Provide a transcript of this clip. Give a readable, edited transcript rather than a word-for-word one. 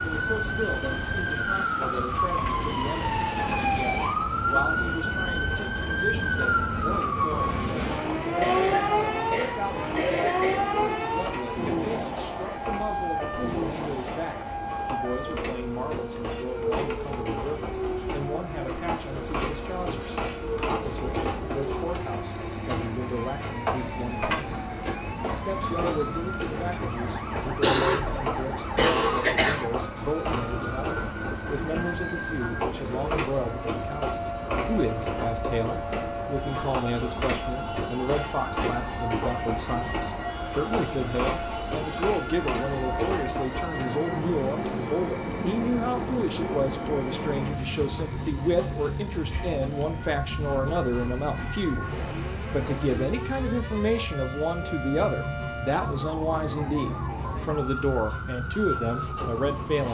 He was so still that it seemed impossible that a tragedy could be imminent. Yet, while he was trying to keep the conditions of early quarantine pregnancies at bay, he looked out to see Edward, or Ludwig, and Minnie struck the muzzle of the pistol into his back. The boys were playing marbles in the unencumbered river, and one had a patch on the seat of his trousers. Opposite the courthouse, having been erected at least one time. The steps yard was littered with tobacco juice, paper remains and bricks scattered at the windows, bulletin boards about them, with members of the feud which had long embroiled the great county. "Who is?" asked Hale, looking calmly at his questioner, and the Red Fox laughed in baffled silence. "Certainly," said Hale, and the girl giggled when he laboriously turned his old mule up to the boulder. He knew how foolish it was for the stranger to show sympathy with or interest in one faction or another in a mountain feud, but to give any kind of information of one to the other, that was unwise indeed. In front of the door, and two of them, a red phalanx